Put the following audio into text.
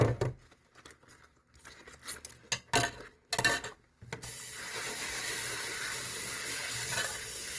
(no speech)